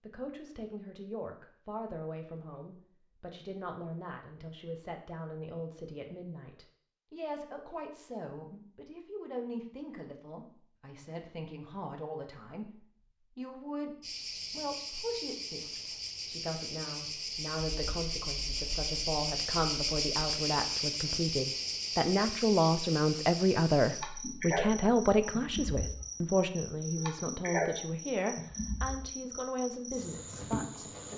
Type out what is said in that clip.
The coach was taking her to York, farther away from home, but she did not learn that until she was set down in the old city at midnight. "Yes, quite so, but if you would only think a little," I said, thinking hard all the time, "you would, well, what do you think?" She felt it now that the consequences of such a fall had come before the outward act was completed. That natural law surmounts every other. We can't help what it clashes with. Unfortunately, he was not told that you were here, and he's gone away on some business, but